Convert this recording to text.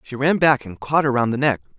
She ran back and caught her around the neck.